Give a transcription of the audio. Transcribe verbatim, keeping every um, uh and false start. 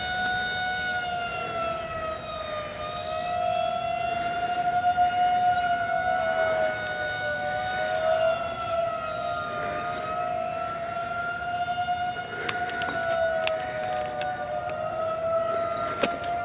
(no speech)